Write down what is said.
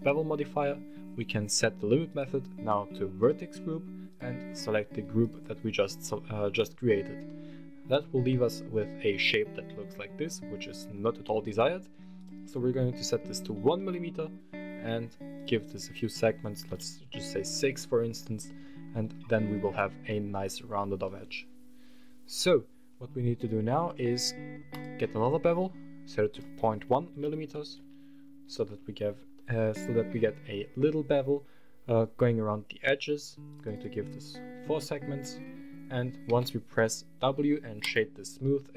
bevel modifier, we can set the limit method now to vertex group and select the group that we just created. That will leave us with a shape that looks like this, which is not at all desired. So we're going to set this to 1 mm and give this a few segments, let's just say 6 for instance, and then we will have a nice rounded off edge. So what we need to do now is get another bevel, set it to 0.1 mm, so that we get a little bevel going around the edges. I'm going to give this 4 segments, and once we press W and shade this smooth,